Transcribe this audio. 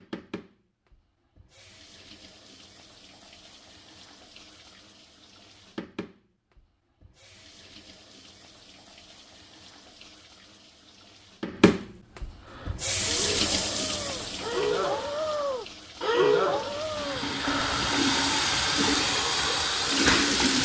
(no speech)